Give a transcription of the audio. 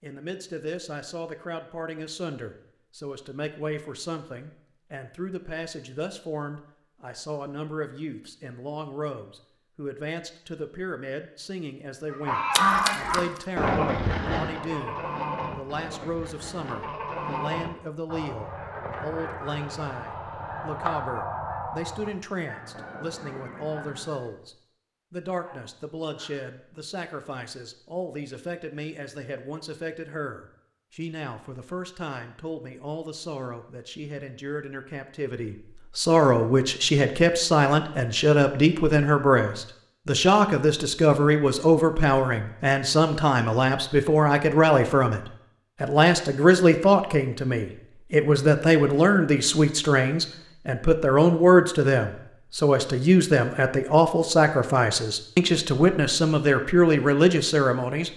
In the midst of this, I saw the crowd parting asunder, so as to make way for something, and through the passage thus formed, I saw a number of youths in long robes, who advanced to the pyramid, singing as they went. I played Taran, Bonnie Doon, The Last Rose of Summer, The Land of the Leal, Old Lang Syne, Le Caber. They stood entranced, listening with all their souls. The darkness, the bloodshed, the sacrifices, all these affected me as they had once affected her. She now, for the first time, told me all the sorrow that she had endured in her captivity, sorrow which she had kept silent and shut up deep within her breast. The shock of this discovery was overpowering, and some time elapsed before I could rally from it. At last a grisly thought came to me. It was that they would learn these sweet strains and put their own words to them, so as to use them at the awful sacrifices. Anxious to witness some of their purely religious ceremonies,